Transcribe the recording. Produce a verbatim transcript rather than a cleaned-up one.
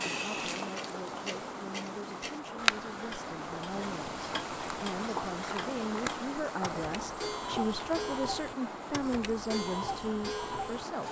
Okay, your your your your mother's attention was arrested for a moment, and upon surveying you through her eyeglass, she was struck with a certain family resemblance to herself.